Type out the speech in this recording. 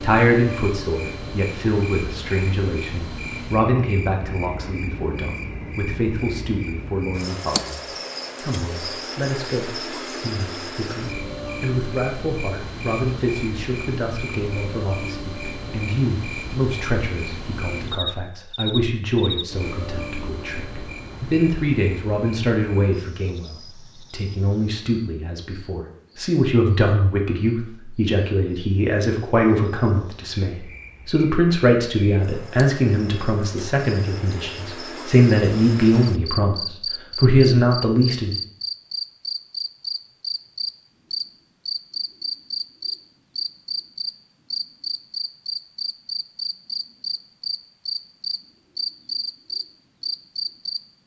Tired and footsore, yet filled with a strange elation, Robin came back to Locksley before dawn, with faithful Stubberly forlornly following. "Come, Will, let us go," he urged quickly, and with wrathful heart Robin Fitzooth shook the dust of Gamewell from off his feet. "And you, most treacherous," he called to Carfax, "I wish you joy of so contemptible a trick." Within 3 days Robin started away for Gamewell, taking only Stubberly as before. "See what you have done, wicked youth!" ejaculated he, as if quite overcome with dismay. So the Prince writes to the Abbot, asking him to promise the second of the conditions, saying that it need be only a promise, for he has not the least